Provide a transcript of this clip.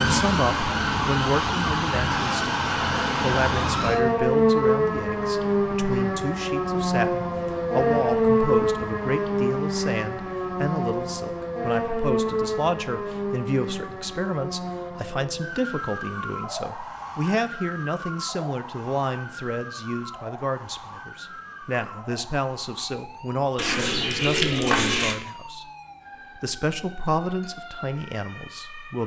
To sum up, when working in the natural state, the collaborating spider builds around the eggs, between two sheets of satin, a wall composed of a great deal of sand and a little silk. When I propose to dislodge her in view of certain experiments, I find some difficulty in doing so. We have here nothing similar to the lime threads used by the garden spiders. Now, this palace of silk, when all is said, is nothing more than a guardhouse. The special providence of tiny animals will